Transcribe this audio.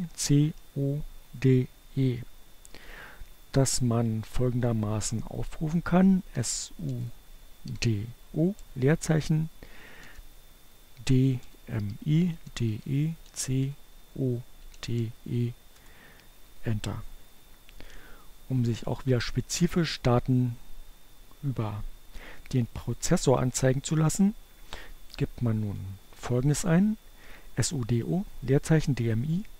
das man folgendermaßen aufrufen kann: SUDO Leerzeichen DMI DECODE Enter, um sich auch wieder spezifisch Daten über den Prozessor anzeigen zu lassen. Gibt man nun Folgendes ein: SUDO Leerzeichen DMI